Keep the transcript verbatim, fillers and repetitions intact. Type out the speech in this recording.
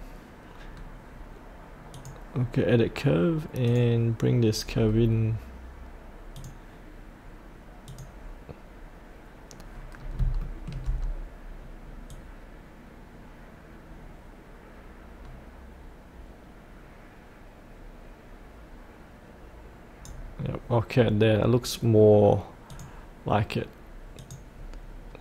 Okay, edit curve and bring this curve in. Yep, okay, there it looks more like it.